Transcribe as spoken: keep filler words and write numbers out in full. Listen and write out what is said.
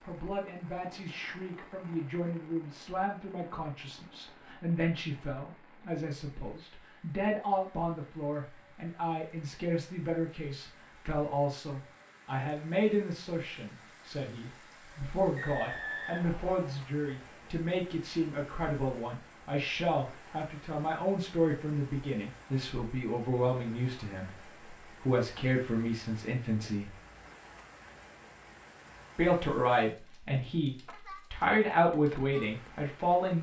Her blood and Batsy's shriek from the adjoining room swam through my consciousness, and then she fell, as I supposed, dead upon the floor, and I, in scarcely better case, fell also. "I have made an assertion," said he, "before God, and before this jury, to make it seem a credible one. I shall have to tell my own story from the beginning." This will be overwhelming news to him, who has cared for me since infancy. Failed to arrive, and he, tired out with waiting, had fallen